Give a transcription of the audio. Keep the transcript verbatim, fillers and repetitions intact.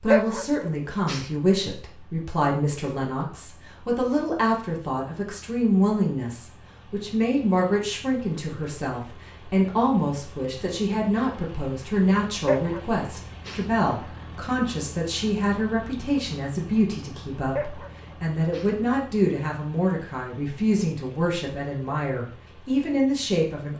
"But I will certainly come if you wish it," replied Mr. Lennox, with a little afterthought of extreme willingness, which made Margaret shrink into herself, and almost wish that she had not proposed her natural request. Mister Bell, conscious that she had her reputation as a beauty to keep up, and that it would not do to have a Mordecai refusing to worship and admire, even in the shape of an